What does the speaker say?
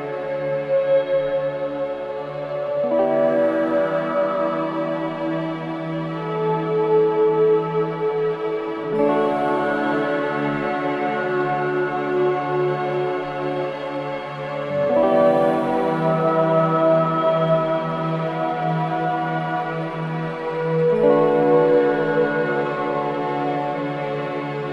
(no speech)